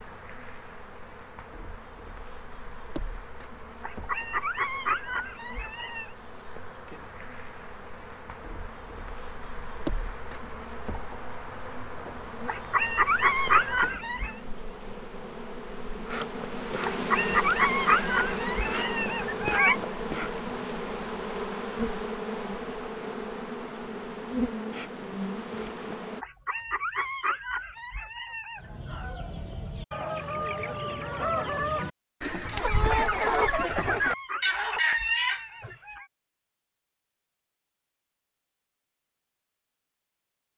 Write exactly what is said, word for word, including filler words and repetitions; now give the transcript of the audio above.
(no speech)